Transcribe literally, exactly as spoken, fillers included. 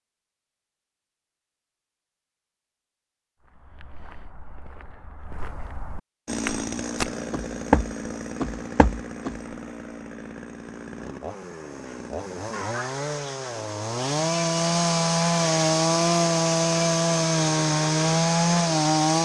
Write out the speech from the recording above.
(no speech)